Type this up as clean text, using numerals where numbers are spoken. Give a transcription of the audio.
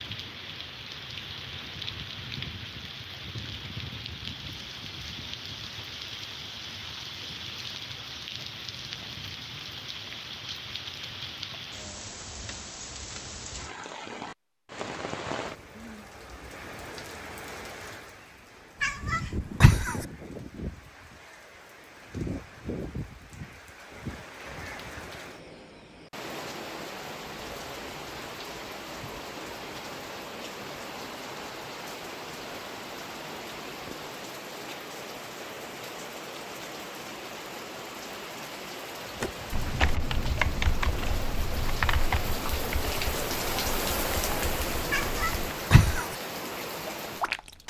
(no speech)